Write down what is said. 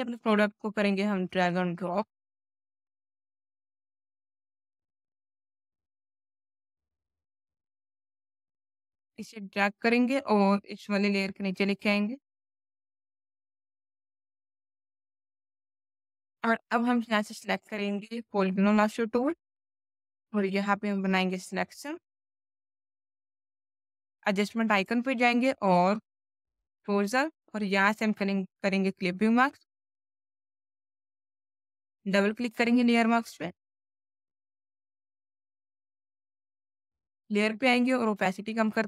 अपने प्रोडक्ट को करेंगे हम ड्रैग एंड ड्रॉप। इसे ड्रैग करेंगे और इस वाले लेयर के नीचे लेके आएँगे। और अब हम यहाँ से सिलेक्ट करेंगे पॉलीगॉन लासो टूल और यहाँ पे हम बनाएंगे सिलेक्शन। एडजस्टमेंट आइकन पे जाएंगे और क्लोजर और यहाँ से हम करेंगे क्लिपिंग मार्क्स। डबल क्लिक करेंगे लेयर मार्क्स पे, लेयर पे आएंगे और ओपेसिटी कम कर